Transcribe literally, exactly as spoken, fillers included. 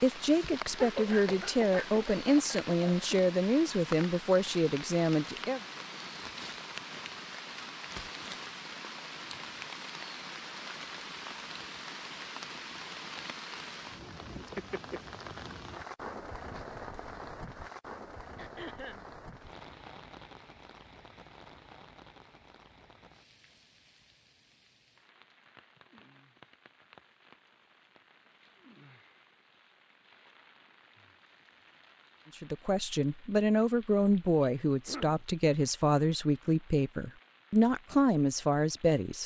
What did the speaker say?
If Jake expected her to tear it open instantly and share the news with him before she had examined everything, answered the question, but an overgrown boy who had stopped to get his father's weekly paper. He did not climb as far as Betty's.